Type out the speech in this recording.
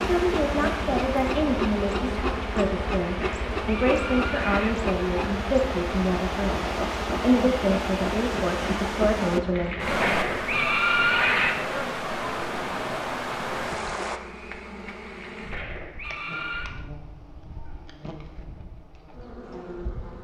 Children is not better than anything that makes you happy for this day. And Grace thinks her aunt and Sandy and sisters can never forget. In the distance, there's a little porch with the floor hands remain.